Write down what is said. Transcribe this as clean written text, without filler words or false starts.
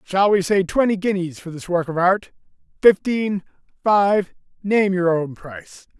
Shall we say 20 guineas for this work of art? 15, 5, name your own price.